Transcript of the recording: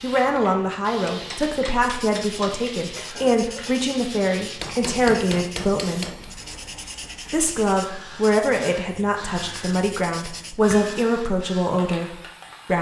He ran along the high road, took the path he had before taken, and, reaching the ferry, interrogated the boatman. This glove, wherever it had not touched the muddy ground, was of irreproachable odor.